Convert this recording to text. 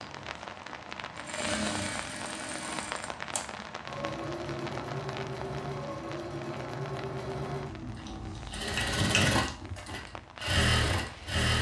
(no speech)